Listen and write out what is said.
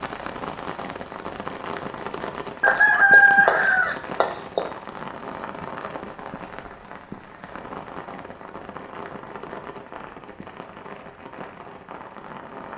(no speech)